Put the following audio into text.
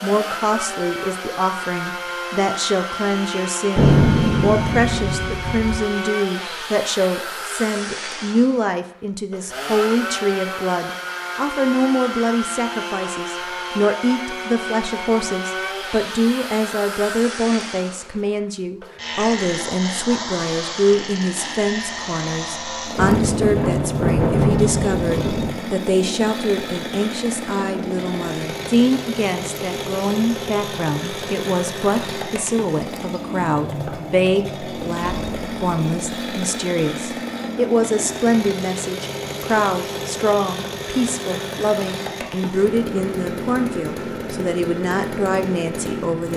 More costly is the offering that shall cleanse your sin, more precious the crimson dew that shall send new life into this holy tree of blood. Offer no more bloody sacrifices, nor eat the flesh of horses, but do as our brother Boniface commands you. Alders and sweetbriars grew in his fence corners, undisturbed that spring, if he discovered that they sheltered an anxious-eyed little mother. Seen against that glowing background, it was but the silhouette of a crowd, vague, black, formless, mysterious. It was a splendid message, proud, strong, peaceful, loving, and rooted in the cornfield, so that he would not drive Nancy over the